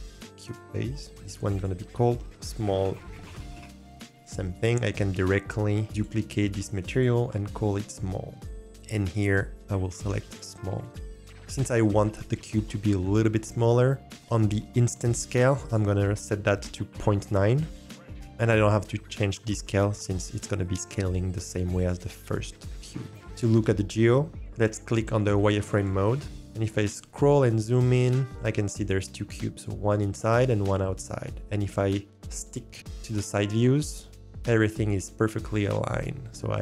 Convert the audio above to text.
cube base. This one gonna be called small. Same thing, I can directly duplicate this material and call it small. And here I will select small. Since I want the cube to be a little bit smaller, on the instance scale, I'm gonna set that to 0.9. And I don't have to change the scale since it's gonna be scaling the same way as the first cube. To look at the geo, let's click on the wireframe mode. And if I scroll and zoom in, I can see there's two cubes, one inside and one outside. And if I stick to the side views, everything is perfectly aligned. So